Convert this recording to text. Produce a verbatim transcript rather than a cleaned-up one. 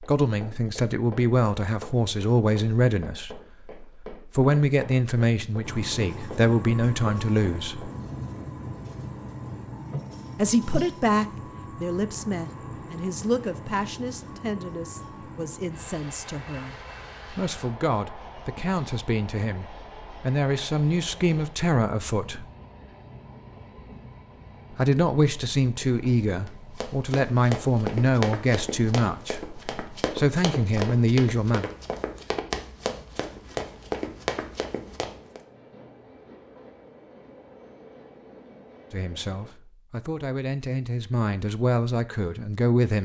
Godalming thinks that it would be well to have horses always in readiness, for when we get the information which we seek, there will be no time to lose. As he put it back, their lips met, and his look of passionate tenderness was incense to her. Merciful God, the Count has been to him, and there is some new scheme of terror afoot. I did not wish to seem too eager, or to let my informant know or guess too much, so thanking him in the usual manner. To himself, I thought I would enter into his mind as well as I could and go with him